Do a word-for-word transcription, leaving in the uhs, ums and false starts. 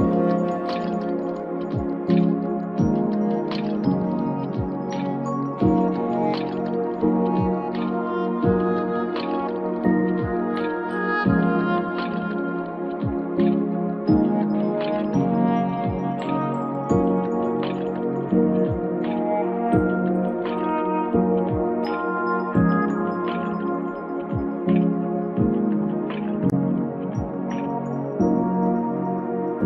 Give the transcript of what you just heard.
(no speech)